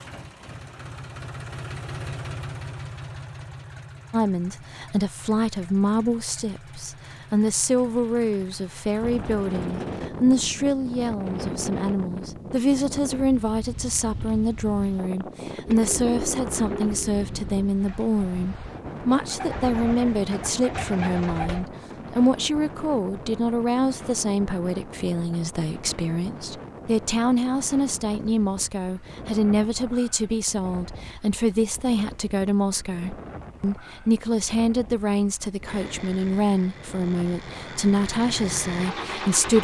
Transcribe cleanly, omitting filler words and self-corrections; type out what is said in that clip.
Diamond and a flight of marble steps, and the silver roofs of fairy buildings, and the shrill yells of some animals. The visitors were invited to supper in the drawing room, and the serfs had something served to them in the ballroom. Much that they remembered had slipped from her mind, and what she recalled did not arouse the same poetic feeling as they experienced. Their townhouse and estate near Moscow had inevitably to be sold, and for this they had to go to Moscow. Nicholas handed the reins to the coachman and ran, for a moment, to Natasha's sleigh and stood